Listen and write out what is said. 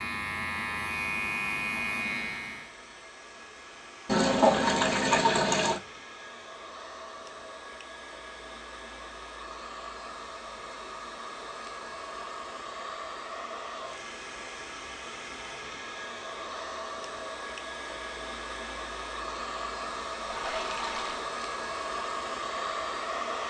(no speech)